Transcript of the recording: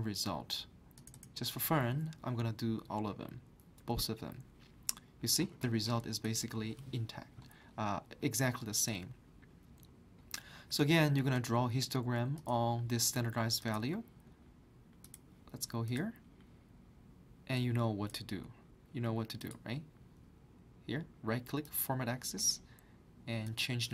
result. Just for fun, I'm gonna do all of them, both of them. You see, the result is basically intact, exactly the same. So again, you're gonna draw a histogram on this standardized value. Let's go here, and you know what to do. You know what to do, right? Here, right-click, Format Axis, and change